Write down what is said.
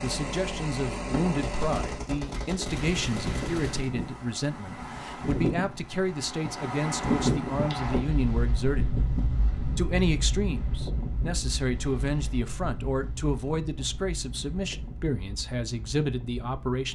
the suggestions of wounded pride, the instigations of irritated resentment, would be apt to carry the states against which the arms of the Union were exerted to any extremes necessary to avenge the affront or to avoid the disgrace of submission. Experience has exhibited the operation